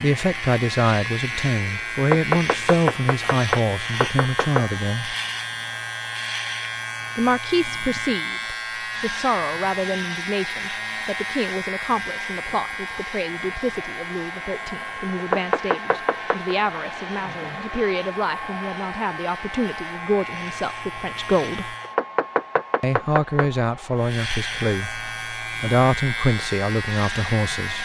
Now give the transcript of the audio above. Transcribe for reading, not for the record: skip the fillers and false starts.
The effect I desired was obtained, for he at once fell from his high horse and became a child again. The Marquis perceived, with sorrow rather than indignation, that the king was an accomplice in the plot which betrayed the duplicity of Louis XIII in his advanced age, and the avarice of Mazarin at a period of life when he had not had the opportunity of gorging himself with French gold. Harker is out following up his clue, and Art and Quincy are looking after horses.